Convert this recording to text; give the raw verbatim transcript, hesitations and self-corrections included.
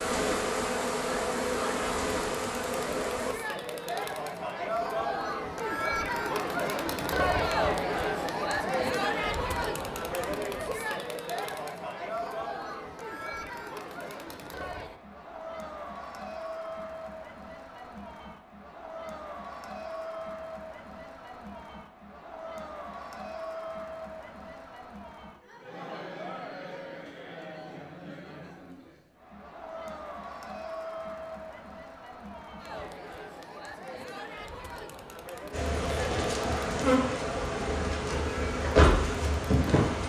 (no speech)